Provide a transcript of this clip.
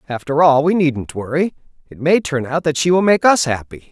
After all, we needn't worry. It may turn out that she will make us happy.